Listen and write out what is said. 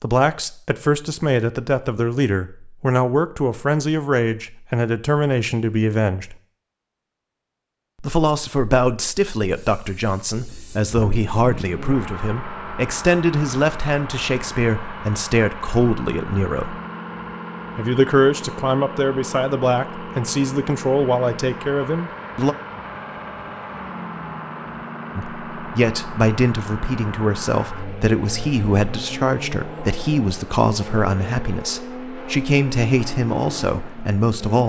The blacks, at first dismayed at the death of their leader, were now worked to a frenzy of rage and a determination to be avenged. The philosopher bowed stiffly at Dr. Johnson, as though he hardly approved of him, extended his left hand to Shakespeare, and stared coldly at Nero. "Have you the courage to climb up there beside the black and seize the control while I take care of him?" Yet, by dint of repeating to herself that it was he who had discharged her, that he was the cause of her unhappiness, she came to hate him also, and most of all